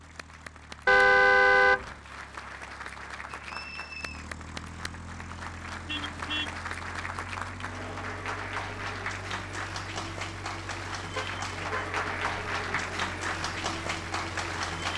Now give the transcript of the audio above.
(no speech)